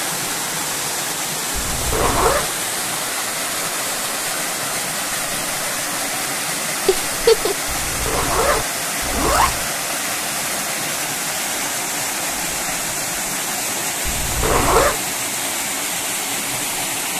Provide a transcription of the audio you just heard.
(no speech)